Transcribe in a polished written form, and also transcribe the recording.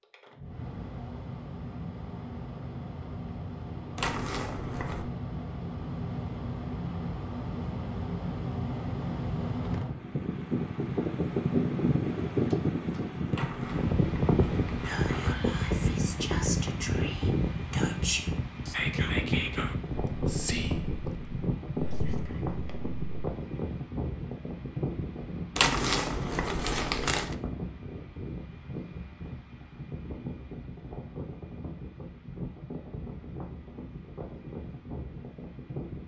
Know your life is just a dream, don't you? Ego, ego, see.